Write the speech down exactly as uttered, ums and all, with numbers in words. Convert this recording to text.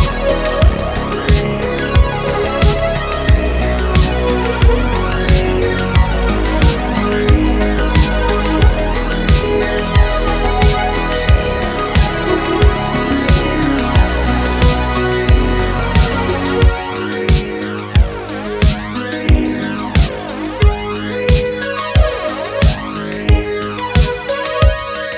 (no speech)